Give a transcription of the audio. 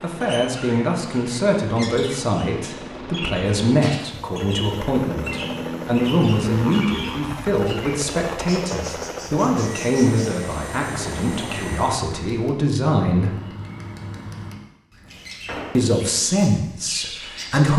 Affairs being thus concerted on both sides, the players met according to appointment, and the room was immediately filled with spectators, who either came thither by accident, curiosity, or design. Is of sense, and